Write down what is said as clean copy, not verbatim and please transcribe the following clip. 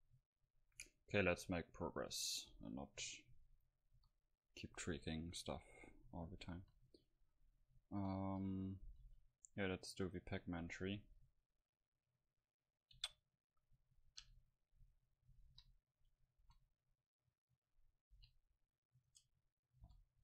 Okay, let's make progress and not keep tweaking stuff all the time. Yeah, let's do the Pac-Man tree.